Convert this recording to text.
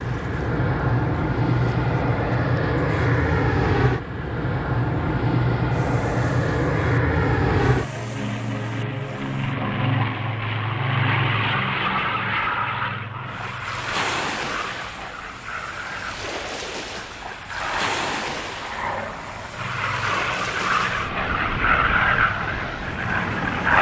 (no speech)